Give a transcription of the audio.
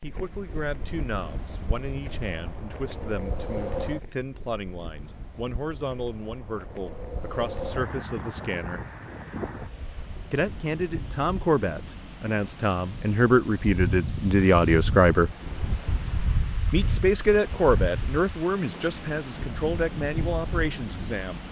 He quickly grabbed 2 knobs, one in each hand, and twisted them to move 2 thin plotting lines, one horizontal and one vertical, across the surface of the scanner. "Cadet Candidate Tom Corbett," announced Tom, and Herbert repeated it into the audio scriber. "Meet Space Cadet Corbett. An earthworm has just passed his control deck manual operations exam.